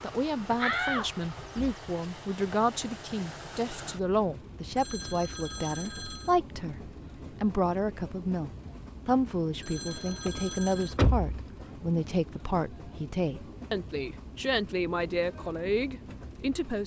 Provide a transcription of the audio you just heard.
that we are bad Frenchmen, lukewarm with regard to the king, deaf to the law." The shepherd's wife looked at her, liked her, and brought her a cup of milk. Some foolish people think they take another's part when they take the part he takes. "Gently, gently, my dear colleague," interposed